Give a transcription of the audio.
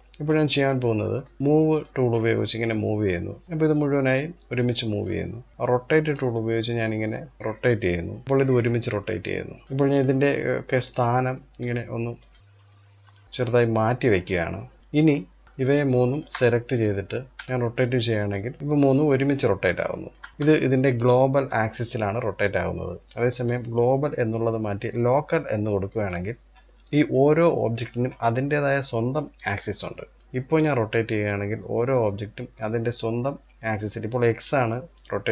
ഇപ്പോൾ ഞാൻ ചെയ്യാൻ പോകുന്നത് മൂവ് ടൂൾ ഉപയോഗിച്ച് ഇങ്ങനെ മൂവ് ചെയ്യുന്നു. അപ്പോൾ ഇത് മുഴുവനായി ഒരുമിച്ച് മൂവ് ചെയ്യുന്നു. റൊട്ടേറ്റ് ടൂൾ ഉപയോഗിച്ച് ഞാനിങ്ങനെ റൊട്ടേറ്റ് ചെയ്യുന്നു. അപ്പോൾ ഇത് ഒരുമിച്ച് റൊട്ടേറ്റ് ചെയ്യുന്നു. ഇപ്പോൾ ഞാൻ ഇതിൻ്റെ ഒക്കെ സ്ഥാനം ഇങ്ങനെ ഒന്ന് ചെറുതായി മാറ്റി വയ്ക്കുകയാണ്. ഇനി ഇവയെ മൂന്നും സെലക്ട് ചെയ്തിട്ട് ഞാൻ റൊട്ടേറ്റ് ചെയ്യുകയാണെങ്കിൽ ഇപ്പോൾ മൂന്നും ഒരുമിച്ച് റൊട്ടേറ്റ് ആകുന്നു. ഇതിൻ്റെ ഗ്ലോബൽ ആക്സിസിലാണ് റൊട്ടേറ്റ് ആകുന്നത്. അതേസമയം ഗ്ലോബൽ എന്നുള്ളത് മാറ്റി ലോക്കൽ എന്ന് കൊടുക്കുകയാണെങ്കിൽ ഈ ഓരോ ഓബ്ജക്റ്റിനും അതിൻ്റേതായ സ്വന്തം ആക്സിസ് ഉണ്ട്. ഇപ്പോൾ ഞാൻ റൊട്ടേറ്റ് ചെയ്യുകയാണെങ്കിൽ ഓരോ ഓബ്ജക്റ്റും അതിൻ്റെ സ്വന്തം ആക്സിസിൽ ഇപ്പോൾ എക്സ് ആണ് റൊട്ടേറ്റ്